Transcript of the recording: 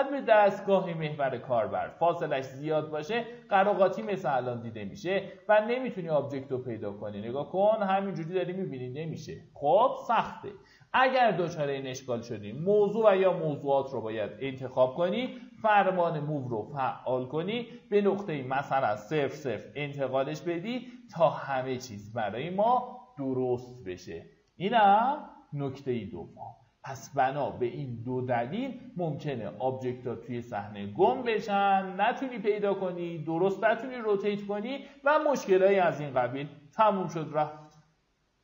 به دستگاه محور کاربر فاصلش زیاد باشه قراقاتی مثل الان دیده میشه و نمیتونی آبجکت رو پیدا کنی. نگاه کن همینجوری داری میبینی نمیشه. خب سخته. اگر دچار این اشکال شدیم موضوع و یا موضوعات رو باید انتخاب کنی، فرمان موو رو فعال کنی، به نقطه مثلا 0 انتقالش بدی تا همه چیز برای ما درست بشه. اینم نکته دوم. پس بنا به این دو دلیل ممکنه آبجکت ها توی صحنه گم بشن، نتونی پیدا کنی، درست نتونی روتیت کنی و مشکلایی از این قبیل. تموم شد رفت.